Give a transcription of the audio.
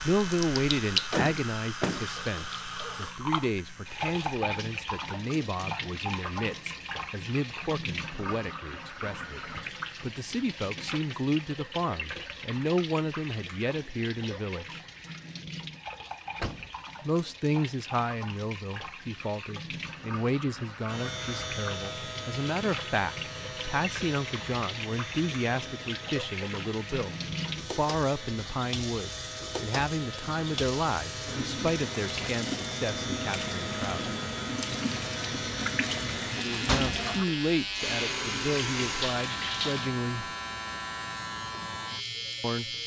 Millville waited in agonized suspense for 3 days for tangible evidence that the nabob was in their midst, as Nib Corkins poetically expressed it. But the city folk seemed glued to the farm, and no one of them had yet appeared in the village. "Most things is high in Millville," he faltered, "and wages has gone up just terrible." As a matter of fact, Patsy and Uncle John were enthusiastically fishing in the Little Bill, far up in the pine woods, and having the time of their lives, in spite of their scant success in capturing trout. "It is now too late to add it to the bill," he replied, grudgingly.